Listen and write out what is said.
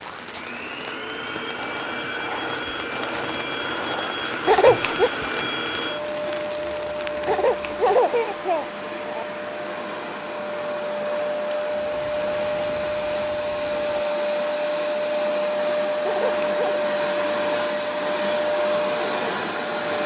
(no speech)